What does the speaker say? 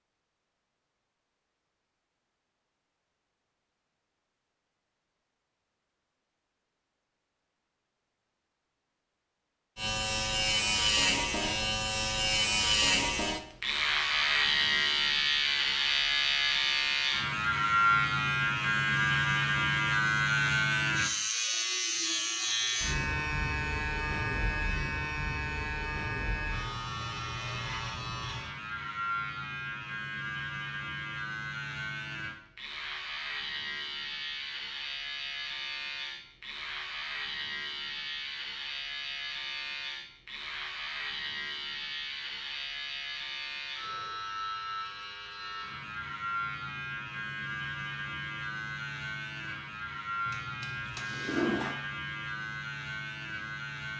(no speech)